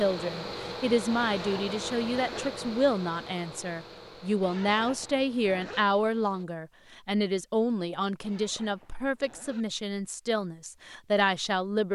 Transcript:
children. It is my duty to show you that Trix will not answer. You will now stay here an hour longer, and it is only on condition of perfect submission and stillness that I shall liberate